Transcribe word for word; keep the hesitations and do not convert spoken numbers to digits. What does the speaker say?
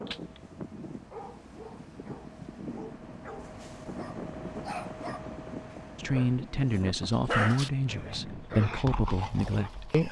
Strained tenderness is often more dangerous than culpable neglect.